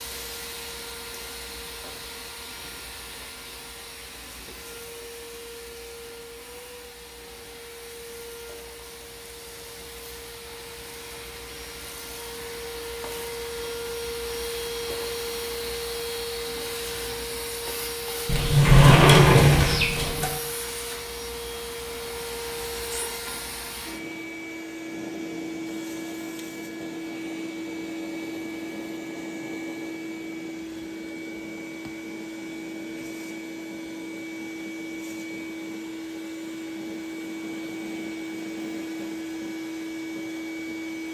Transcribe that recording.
(no speech)